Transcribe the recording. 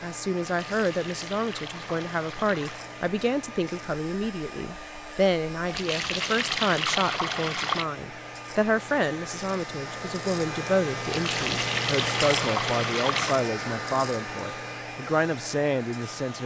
As soon as I heard that Mrs. Armitage was going to have a party, I began to think of coming immediately. Then an idea for the first time shot through Florence's mind, that her friend, Mrs. Armitage, was a woman devoted to intrigue. I heard Starkweather by the old sailors my father employed. A grain of sand in the centre